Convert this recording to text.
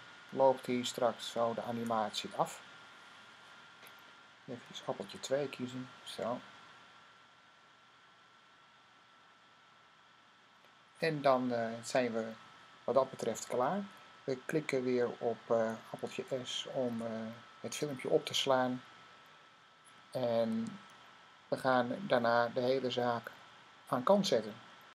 loopt hier straks zo de animatie af. Even appeltje 2 kiezen, zo. En dan zijn we wat dat betreft klaar. We klikken weer op appeltje S om het filmpje op te slaan. En we gaan daarna de hele zaak aan kant zetten.